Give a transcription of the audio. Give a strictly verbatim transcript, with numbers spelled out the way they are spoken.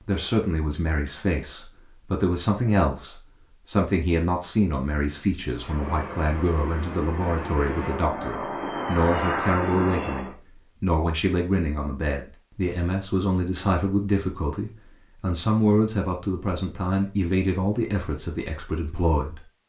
There certainly was Mary's face, but there was something else, something he had not seen on Mary's features when the white-clad girl entered the laboratory with the doctor, nor at her terrible awakening, nor when she lay grinning on the bed. The M S was only deciphered with difficulty, and some words have up to the present time evaded all the efforts of the expert employed.